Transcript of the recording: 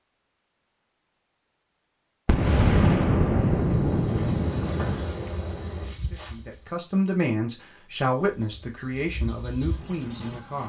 That custom demands shall witness the creation of a new queen in the car.